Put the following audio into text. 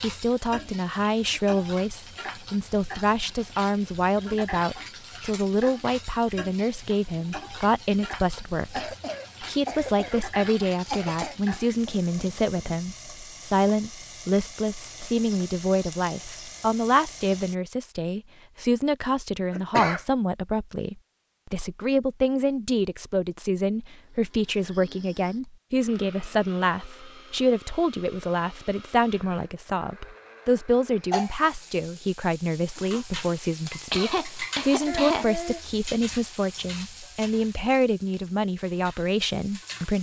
He still talked in a high, shrill voice, and still thrashed his arms wildly about, till the little white powder the nurse gave him got in its blessed work. Keith was like this every day after that, when Susan came in to sit with him, silent, listless, seemingly devoid of life. On the last day of the nurse's stay, Susan accosted her in the hall somewhat abruptly. "Disagreeable things, indeed!" exploded Susan, her features working again. Susan gave a sudden laugh. She would have told you it was a laugh, but it sounded more like a sob. "Those bills are due and past due," he cried nervously, before Susan could speak. Susan told first of Keith and his misfortune, and the imperative need of money for the operation.